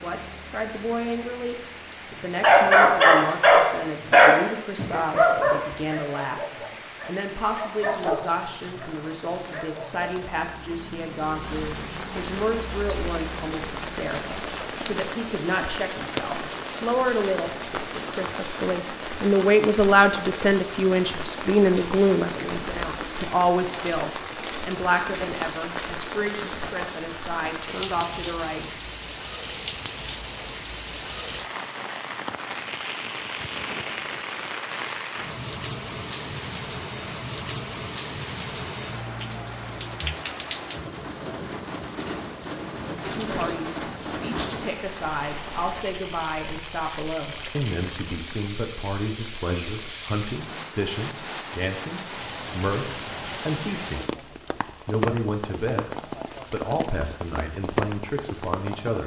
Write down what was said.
"What?" cried the boy angrily. But the next moment the remark presented such ludicrous size that they began to laugh, and then, possibly from exhaustion and the result of the exciting passages he had gone through, his mirth grew at once almost hysterical, so that he could not check himself. "Lower it a little," whispered Chris huskily, and the weight was allowed to descend a few inches, being in the gloom as it went down. And all was still, and blacker than ever, as Griggs, with Chris at his side, turned off to the right. Two parties, each to take a side. I'll say goodbye and stop below. And then to be seen but parties of pleasure, hunting, fishing, dancing, mirth, and feasting. Nobody went to bed, but all passed the night in playing tricks upon each other.